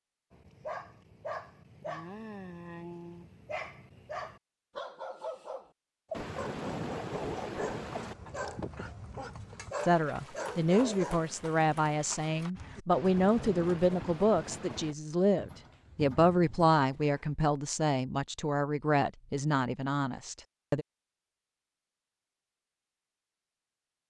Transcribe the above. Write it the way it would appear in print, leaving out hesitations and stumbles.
Yan. Etc. The news reports the rabbi as saying, "But we know through the rabbinical books that Jesus lived." The above reply, we are compelled to say, much to our regret, is not even honest.